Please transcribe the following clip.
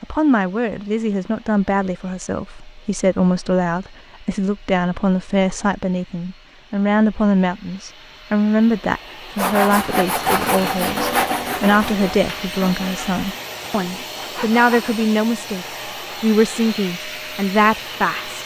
"Upon my word, Lizzie has not done badly for herself," he said almost aloud, as he looked down upon the fair sight beneath him, and round upon the mountains, and remembered that, for her life at least, it was all hers, and after her death would belong to her son. But now there could be no mistake. We were sinking, and that fast.